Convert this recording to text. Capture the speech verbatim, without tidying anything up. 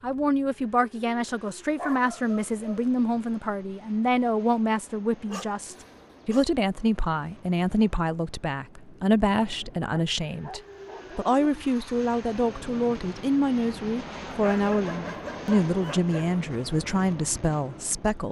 I warn you, if you bark again, I shall go straight for Master and Missus and bring them home from the party, and then, oh, won't Master whip you just." He looked at Anthony Pye, and Anthony Pye looked back, unabashed and unashamed. "But I refuse to allow that dog to lord it in my nursery for an hour longer." Only little Jimmy Andrews was trying to spell speckle